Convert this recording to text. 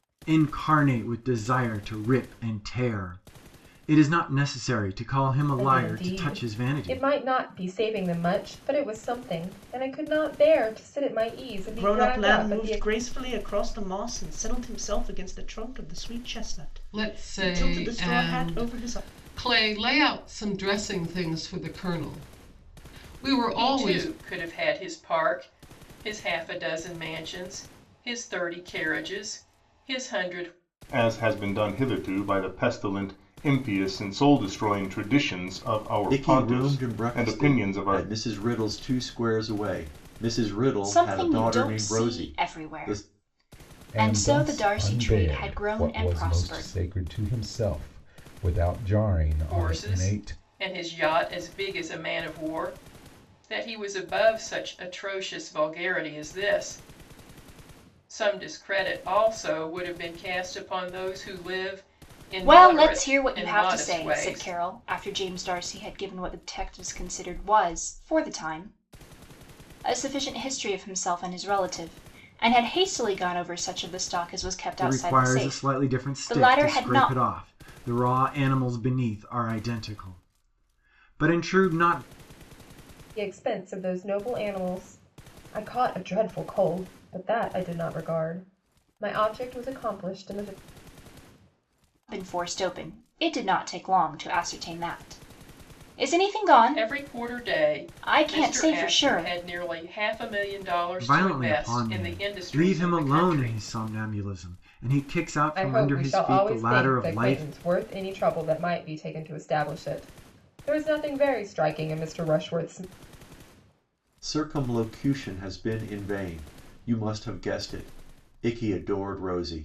incarnate with desire to rip and tear. It is not necessary to call him a liar to touch his vanity. It might not be saving them much, but it was something, and I could not bear to sit at my ease and be grown-up lamb moved gracefully across the moss and settled himself against the trunk of the sweet chestnut. Let's say, tilted the straw hat over his eyes. Clay, lay out some dressing things for the Colonel. We were always... He too could have had his park, his 6 mansions, his 30 carriages, his 100... As has been done hitherto by the pestilent, impious, and soul-destroying traditions of our pontiffs and opinions of our... At Mrs. Riddle's 2 squares away. Mrs. Riddle had a daughter named Rosie. Everywhere. And so the Darcy tree had grown and prospered. Most sacred to himself, without jarring horses, on innate... and his yacht as big as a man of war, that he was above such atrocious vulgarity as this. Some discredit also would have been cast upon those who live in Well, let's hear what you have to say, ways. Said Carol, after James Darcy had given what the detectives considered was, for the time, a sufficient history of himself and his relative, and had hastily gone over such of the stock as was kept outside the safe. It requires a slightly different stick to scrape it off. The raw animals beneath are identical. But intrude not the expense of those noble animals. I caught a dreadful cold, but that I did not regard. My object was accomplished in the... been forced open. It did not take long to ascertain that. Is anything gone? Every quarter day, I can't say for sure. Had nearly $500,000 to invest in the industry. Leave him alone in his somnambulism, and he kicks out from under his feet the ladder of life. Worth any trouble that might be taken to establish it. There is nothing very striking in Mr. Rushworth's... Circumlocution has been in vain. You must have guessed it. Icky adored Rosie.